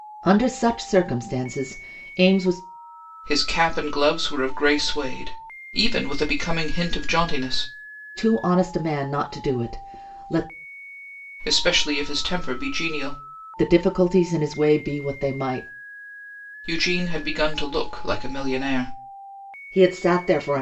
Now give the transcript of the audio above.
Under such circumstances, Ames was... His cap and gloves were of grey suede, even with a becoming hint of jauntiness. Too honest a man not to do it, especially if his temper be genial. The difficulties in his way be what they might. Eugene had begun to look like a millionaire. He had sat there for